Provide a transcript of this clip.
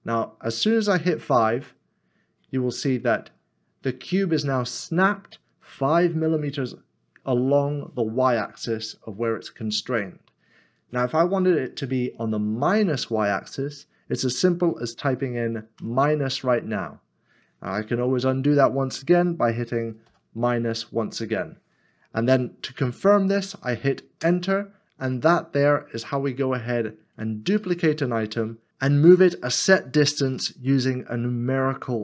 Now, as soon as I hit 5, you will see that the cube is now snapped 5 millimeters along the y-axis of where it's constrained. Now, if I wanted it to be on the minus y-axis, it's as simple as typing in minus right now. I can always undo that once again by hitting minus once again. And then to confirm this, I hit enter, and that there is how we go ahead and duplicate an item and move it a set distance using a numerical